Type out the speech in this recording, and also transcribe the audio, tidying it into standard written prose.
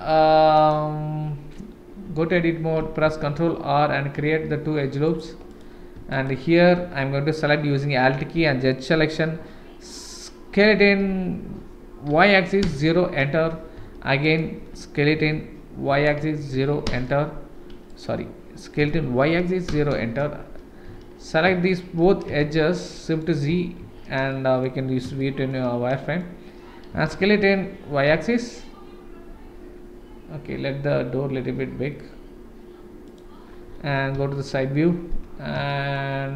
Go to edit mode, press Ctrl R and create the 2 edge loops, and here I am going to select using Alt key and Z selection, scale it in Y axis 0, enter, again scale it in Y axis 0, enter, scale it in Y axis 0, enter. Select these both edges, shift Z, and we can use it in wireframe, and scale it in Y axis. Okay, let the door a little bit big, and go to the side view and